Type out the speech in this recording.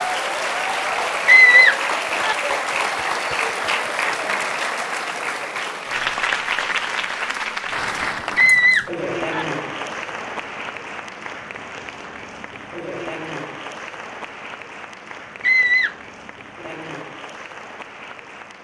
(no speech)